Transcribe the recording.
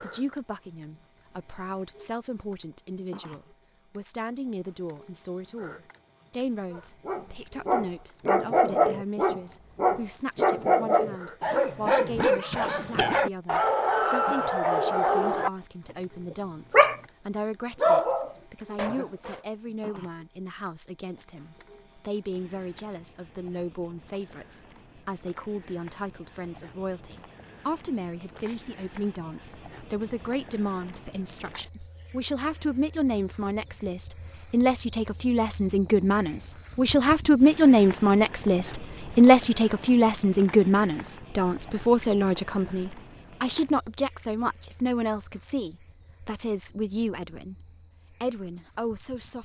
The Duke of Buckingham, a proud, self-important individual, was standing near the door and saw it all. Jane rose, picked up the note and offered it to her mistress, who snatched it with one hand, while she gave her a sharp slap with the other. Something told me she was going to ask him to open the dance, and I regretted it, because I knew it would set every nobleman in the house against him, they being very jealous of the low-born favourites, as they called the untitled friends of royalty. After Mary had finished the opening dance, there was a great demand for instruction. We shall have to omit your name from our next list, unless you take a few lessons in good manners. We shall have to omit your name from our next list, unless you take a few lessons in good manners. Dance before so large a company. I should not object so much if no one else could see. That is, with you, Edwin. Edwin, oh, so soft